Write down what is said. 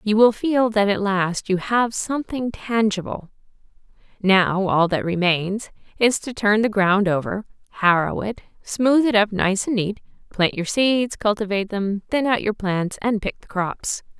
you will feel that at last you have something tangible. Now all that remains is to turn the ground over, harrow it, smooth it up nice and neat, plant your seeds, cultivate them, thin out your plants, and pick the crops.